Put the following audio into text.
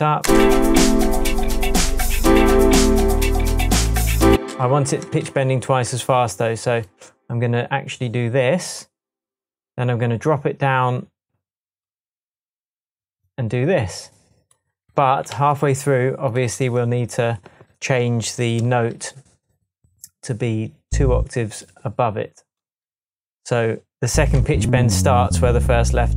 up. I want it pitch bending twice as fast though, so I'm going to actually do this. Then I'm going to drop it down and do this. But halfway through, obviously we'll need to change the note to be 2 octaves above it. So the second pitch bend starts where the first left